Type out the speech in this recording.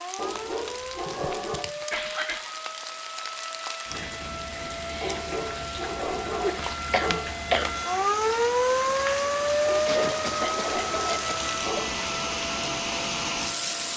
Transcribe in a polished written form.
(no speech)